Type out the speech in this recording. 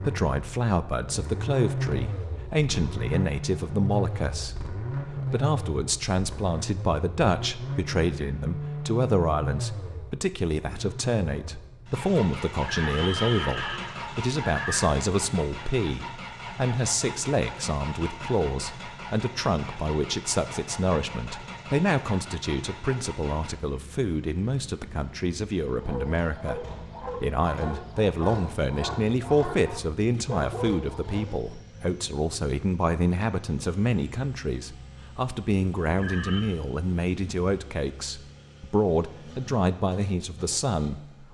the dried flower buds of the clove tree, anciently a native of the Moluccas, but afterwards transplanted by the Dutch, who traded in them, to other islands, particularly that of Ternate. The form of the cochineal is oval. It is about the size of a small pea, and has 6 legs armed with claws, and a trunk by which it sucks its nourishment. They now constitute a principal article of food in most of the countries of Europe and America. In Ireland, they have long furnished nearly 4/5 of the entire food of the people. Oats are also eaten by the inhabitants of many countries, after being ground into meal and made into oat cakes. Broad are dried by the heat of the sun,